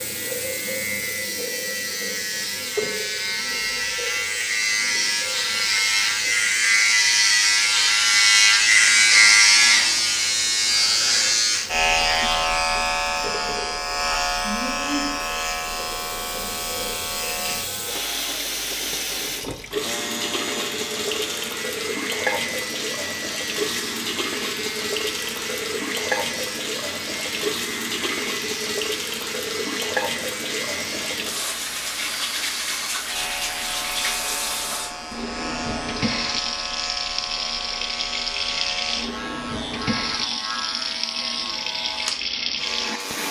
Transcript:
(no speech)